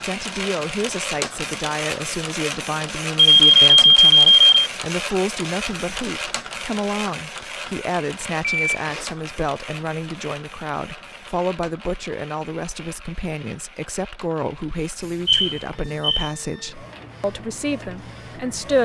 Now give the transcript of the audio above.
Santideo hears a sight, said the Dyer, as soon as he had divined the meaning of the advancing tumult, and the fools do nothing but hoot. Come along, he added, snatching his axe from his belt and running to join the crowd, followed by the butcher and all the rest of his companions, except Goro, who hastily retreated up a narrow passage. To receive them, and stood